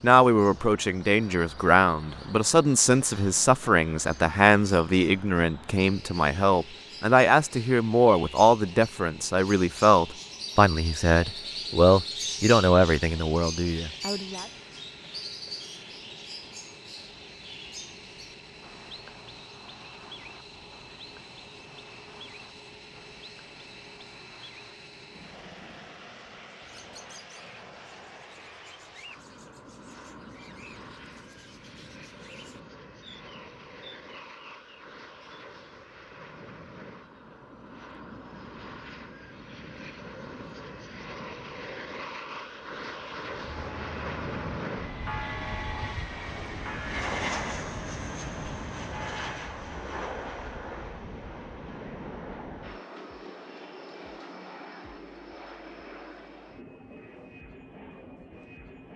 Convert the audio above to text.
Now we were approaching dangerous ground, but a sudden sense of his sufferings at the hands of the ignorant came to my help, and I asked to hear more with all the deference I really felt. Finally he said, "Well, you don't know everything in the world, do you?" I would react.